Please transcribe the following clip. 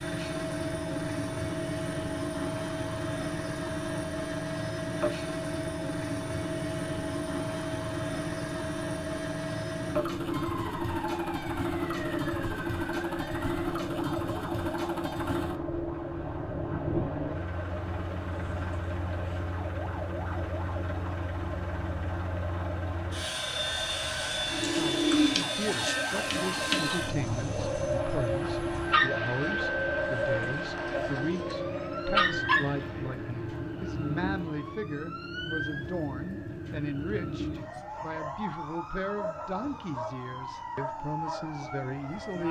Was adorned and enriched by a beautiful pair of donkey's ears. It promises very easily